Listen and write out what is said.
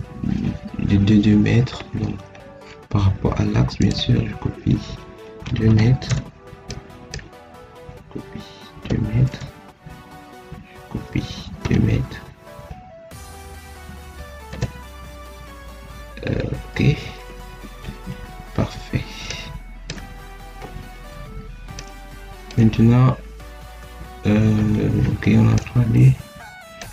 de 2 mètres. Donc par rapport à l'axe, bien sûr, je copie 2 mètres, copie 2 mètres, je copie 2 mètres. Ok, parfait. Maintenant ok, on a 3D.